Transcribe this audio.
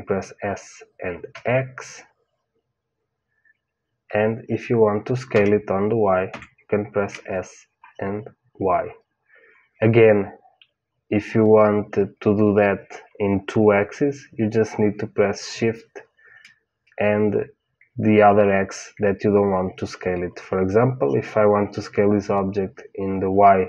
press S and X, and if you want to scale it on the Y, you can press S and Y. Again, if you want to do that in 2 axes, you just need to press Shift and the other X that you don't want to scale it. For example, if I want to scale this object in the Y